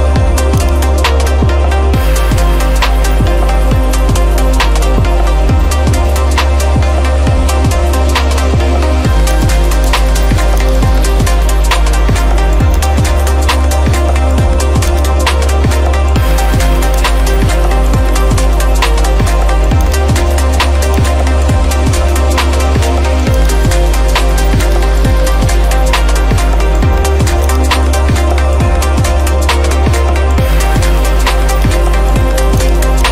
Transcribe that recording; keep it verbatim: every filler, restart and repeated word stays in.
(no speech)